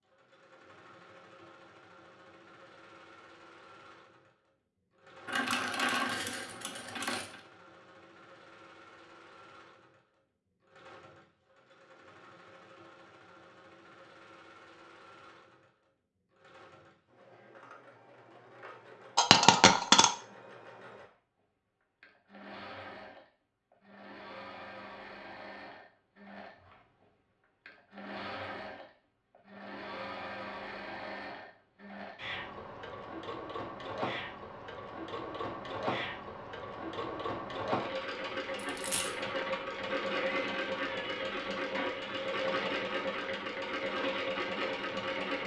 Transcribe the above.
(no speech)